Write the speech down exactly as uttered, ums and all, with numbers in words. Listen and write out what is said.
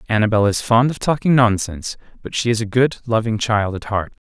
Annabelle is fond of talking nonsense, but she is a good, loving child at heart.